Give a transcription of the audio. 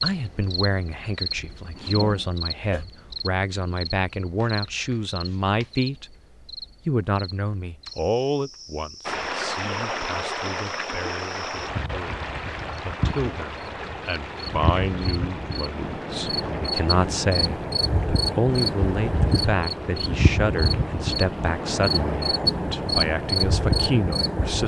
I had been wearing a handkerchief like yours on my head, rags on my back, and worn-out shoes on my feet, you would not have known me. All at once, the sea passed through the barrier of Matilda and find new clothes. We cannot say, only relate the fact that he shuddered and stepped back suddenly. By acting as Facchino,